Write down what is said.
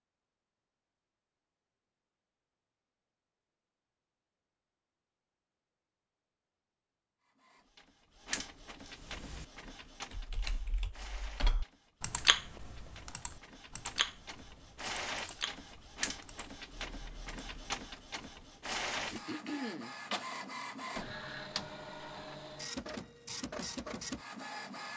(no speech)